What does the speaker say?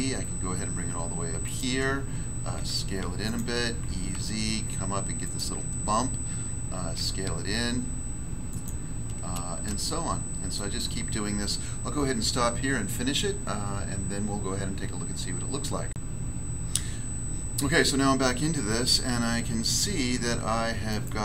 I can go ahead and bring it all the way up here, scale it in a bit, EZ, come up and get this little bump, scale it in, and so on. And so I just keep doing this. I'll go ahead and stop here and finish it, and then we'll go ahead and take a look and see what it looks like. Okay, so now I'm back into this, and I can see that I have got